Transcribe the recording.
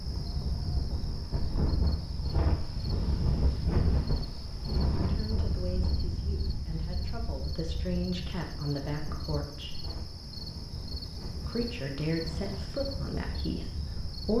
Returned to the ways of his youth and had trouble with a strange cat on the back porch. Creature dared set foot on that heath,